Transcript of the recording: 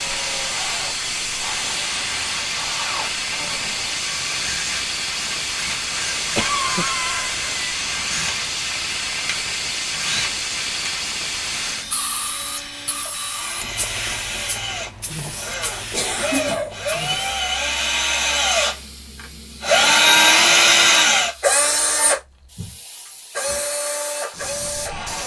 (no speech)